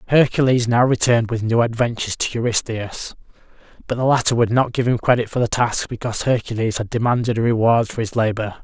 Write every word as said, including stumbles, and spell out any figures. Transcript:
Hercules now returned with new adventures to Eurystheus, but the latter would not give him credit for the task because Hercules had demanded a reward for his labour.